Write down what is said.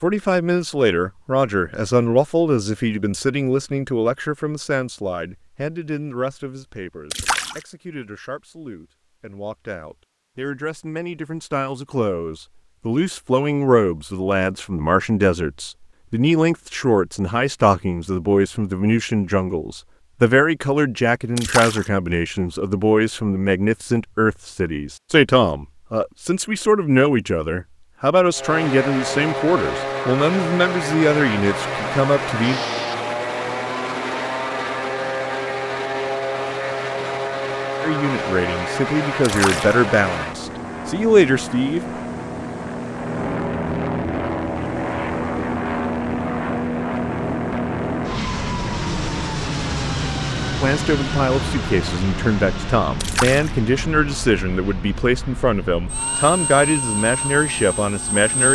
45 minutes later, Roger, as unruffled as if he'd been sitting listening to a lecture from a sandslide, handed in the rest of his papers, executed a sharp salute, and walked out. They were dressed in many different styles of clothes. The loose flowing robes of the lads from the Martian deserts, the knee-length shorts and high stockings of the boys from the Venusian jungles, the vari-colored jacket and trouser combinations of the boys from the magnificent Earth cities. Say, Tom, since we sort of know each other, how about us try and get into the same quarters? Well, none of the members of the other units can come up to the... unit rating simply because we are better balanced. See you later, Steve. Glanced over the pile of suitcases and turned back to Tom. And conditioned a decision that would be placed in front of him. Tom guided his imaginary ship on its imaginary